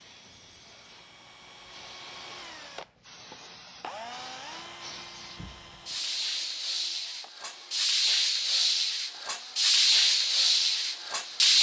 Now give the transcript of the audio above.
(no speech)